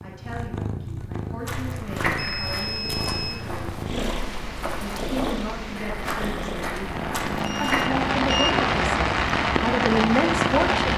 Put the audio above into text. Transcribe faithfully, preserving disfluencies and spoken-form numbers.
I tell you, my fortune is made if I only and the king will not forget the things that we have. Out of an immense fortune.